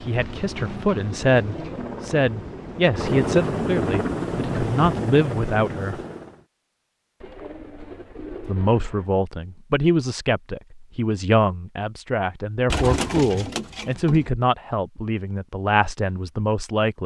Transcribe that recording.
He had kissed her foot and said, yes, he had said clearly that he could not live without her. The most revolting. But he was a skeptic. He was young, abstract, and therefore cruel, and so he could not help believing that the last end was the most likely.